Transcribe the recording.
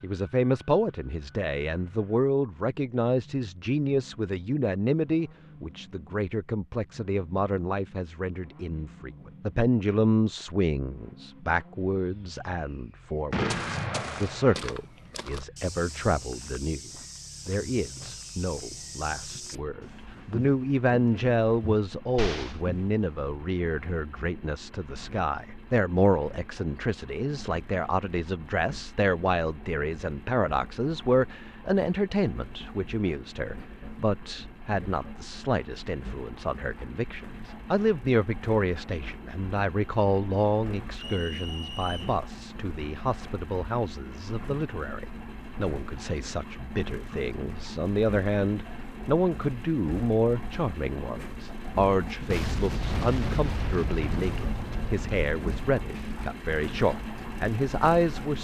He was a famous poet in his day, and the world recognized his genius with a unanimity which the greater complexity of modern life has rendered infrequent. The pendulum swings backwards and forwards. The circle is ever traveled anew. There is no last word. The new evangel was old when Nineveh reared her greatness to the sky. Their moral eccentricities, like their oddities of dress, their wild theories and paradoxes, were an entertainment which amused her, but had not the slightest influence on her convictions. I lived near Victoria Station, and I recall long excursions by bus to the hospitable houses of the literary. No one could say such bitter things. On the other hand, no one could do more charming ones. Arge Face looked uncomfortably naked. His hair was reddish, cut very short, and his eyes were